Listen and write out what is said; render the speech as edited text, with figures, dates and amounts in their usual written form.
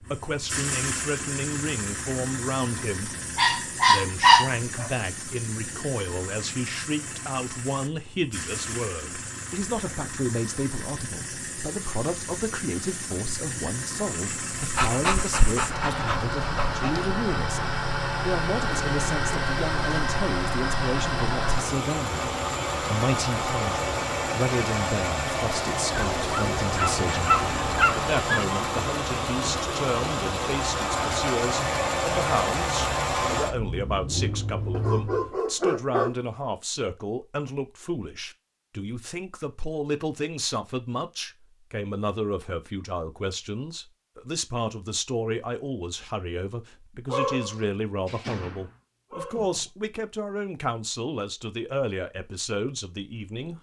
A questioning, threatening ring formed round him, then shrank back in recoil as he shrieked out one hideous word. It is not a factory-made staple article, but the product of the creative force of one soul, the flowering of the spirit that has the habit of perpetually renewing itself. They are models in the sense that the young Ellen Terry is the inspiration for what is surrounding her. A mighty cloud, rugged and bare, thrust its scarlet front into the surging current. At that moment the hunted beast turned and faced its pursuers, and the hounds, there were only about 6 couple of them, stood round in a half-circle and looked foolish. "Do you think the poor little thing suffered much?" came another of her futile questions. This part of the story I always hurry over, because it is really rather horrible. Of course, we kept our own counsel as to the earlier episodes of the evening,